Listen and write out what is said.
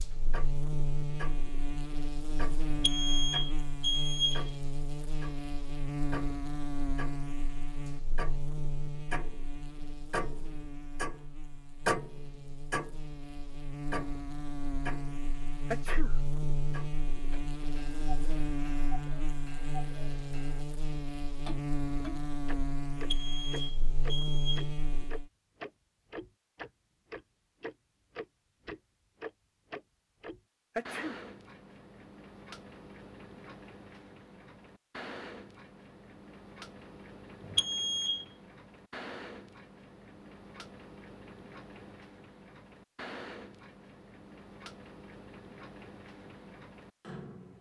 (no speech)